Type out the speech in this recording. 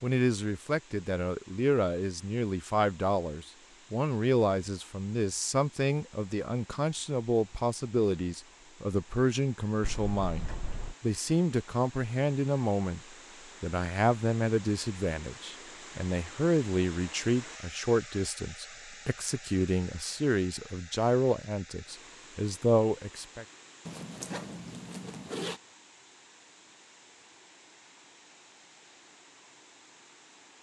When it is reflected that a lira is nearly $5, one realizes from this something of the unconscionable possibilities of the Persian commercial mind. They seem to comprehend in a moment that I have them at a disadvantage, and they hurriedly retreat a short distance, executing a series of gyral antics as though expecting.